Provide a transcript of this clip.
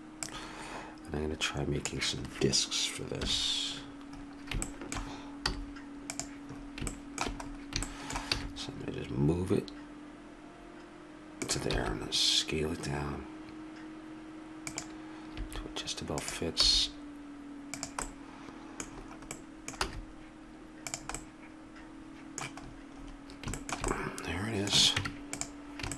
And I'm going to try making some discs for this. So I'm going to just move it to there. I'm going to scale it down to it just about fits. There it is.